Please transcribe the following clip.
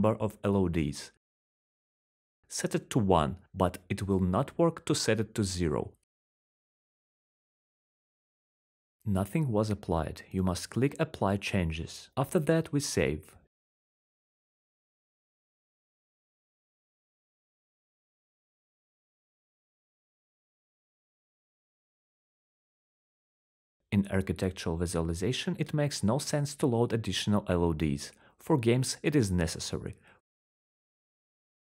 number of LODs. Set it to 1, but it will not work to set it to 0. Nothing was applied. You must click Apply Changes. After that, we save. In architectural visualization, it makes no sense to load additional LODs. For games, it is necessary.